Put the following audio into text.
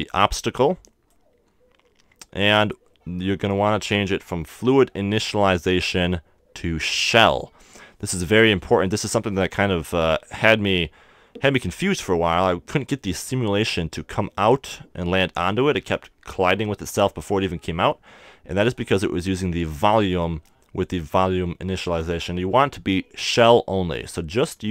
obstacle. And you're going to want to change it from fluid initialization to shell. This is very important. This is something that kind of had me confused for a while. I couldn't get the simulation to come out and land onto it. It kept colliding with itself before it even came out. And that is because it was using the volume with the volume initialization. You want it to be shell only. So just